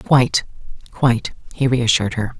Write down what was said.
Quite, he reassured her.